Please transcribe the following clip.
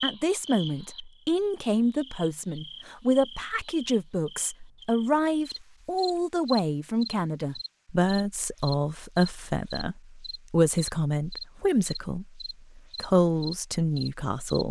At this moment, in came the postman with a package of books, arrived all the way from Canada. "Birds of a feather," was his comment, whimsical. "Coals to Newcastle."